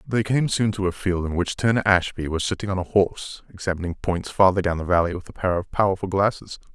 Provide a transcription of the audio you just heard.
They came soon to a field in which Turner Ashby was sitting on a horse, examining points farther down the valley with a pair of powerful glasses.